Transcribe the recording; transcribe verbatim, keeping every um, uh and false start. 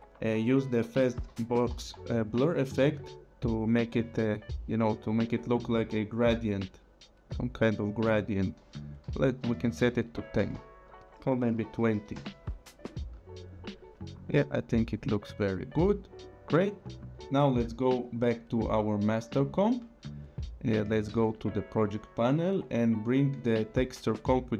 uh, use the fast box uh, blur effect to make it, uh, you know, to make it look like a gradient, some kind of gradient. Let we can set it to ten or maybe twenty. Yeah, I think it looks very good. Great. Now let's go back to our master comp. Yeah, let's go to the project panel and bring the texture comp with